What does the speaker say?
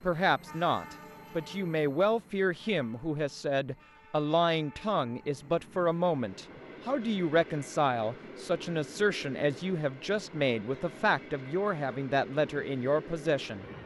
Perhaps not, but you may well fear him who has said, "A lying tongue is but for a moment." How do you reconcile such an assertion as you have just made with the fact of your having that letter in your possession?